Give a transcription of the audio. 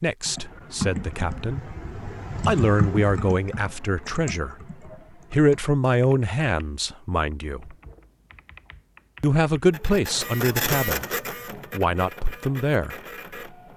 "Next," said the captain, "I learn we are going after treasure. Hear it from my own hands, mind you. You have a good place under the cabin. Why not put them there?